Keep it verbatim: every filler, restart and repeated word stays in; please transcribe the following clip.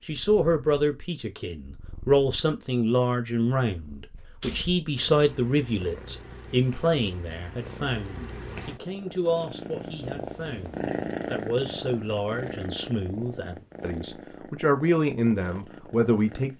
She saw her brother Peterkin roll something large and round, which he beside the rivulet, in playing there, had found. He came to ask what he had found that was so large and smooth, and bodies which are really in them, whether we take